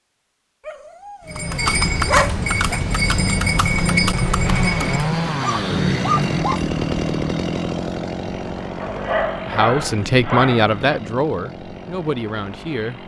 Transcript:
House and take money out of that drawer. Nobody around here.